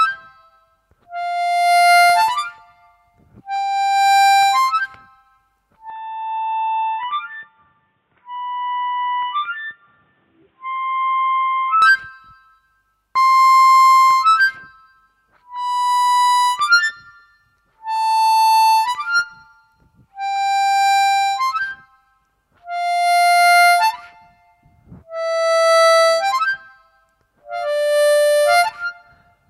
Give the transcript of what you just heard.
(no speech)